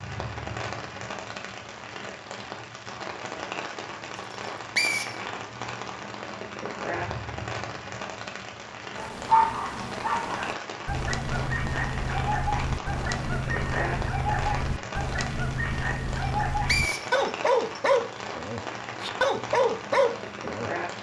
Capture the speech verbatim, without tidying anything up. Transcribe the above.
(no speech)